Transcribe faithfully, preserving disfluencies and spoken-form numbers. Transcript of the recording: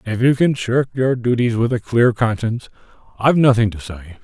If you can shirk your duties with a clear conscience, I've nothing to say.